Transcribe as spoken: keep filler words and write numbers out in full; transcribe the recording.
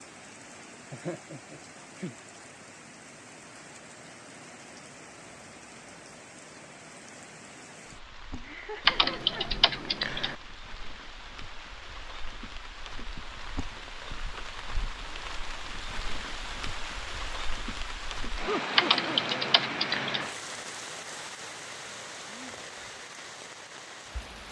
(no speech)